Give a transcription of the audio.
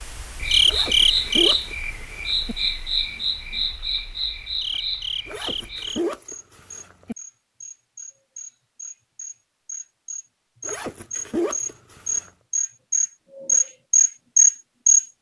(no speech)